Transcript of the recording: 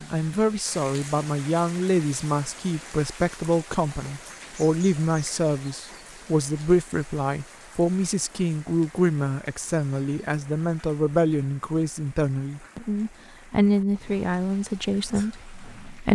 I'm very sorry, but my young ladies must keep respectable company, or leave my service, was the brief reply, for Mrs. King grew grimmer externally as the mental rebellion increased internally. And in the 3 islands adjacent.